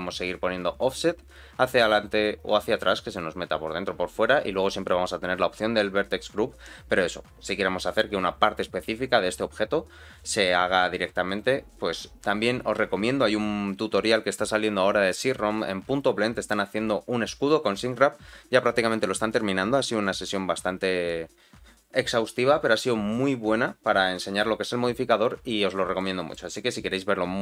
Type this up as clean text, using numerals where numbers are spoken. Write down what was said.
Vamos a seguir poniendo offset hacia adelante o hacia atrás, que se nos meta por dentro o por fuera, y luego siempre vamos a tener la opción del vertex group, pero eso, si queremos hacer que una parte específica de este objeto se haga directamente, pues también os recomiendo, hay un tutorial que está saliendo ahora de SIRROM en .blend, están haciendo un escudo con SyncWrap, ya prácticamente lo están terminando, ha sido una sesión bastante exhaustiva, pero ha sido muy buena para enseñar lo que es el modificador y os lo recomiendo mucho, así que si queréis verlo